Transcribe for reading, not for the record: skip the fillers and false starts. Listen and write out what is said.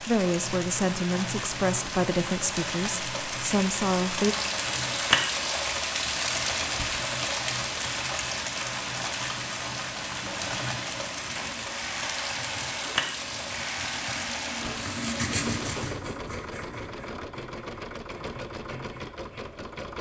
Various were the sentiments expressed by the different speakers. Some sorrowfully